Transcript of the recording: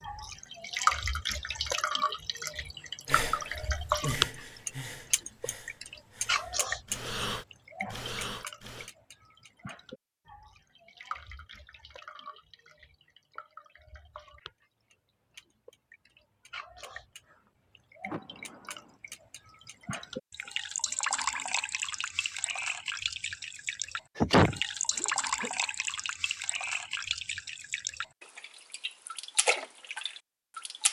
(no speech)